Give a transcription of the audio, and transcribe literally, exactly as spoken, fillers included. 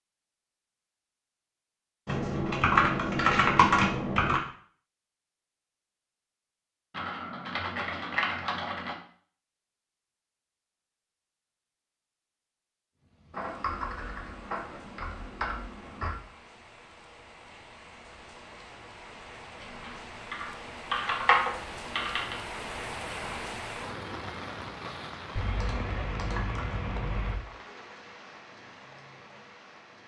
(no speech)